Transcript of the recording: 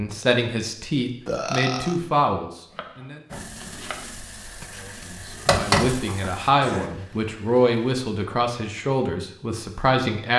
setting his teeth, made 2 fouls, and then by lifting at a high one, which Roy whistled across his shoulders with surprising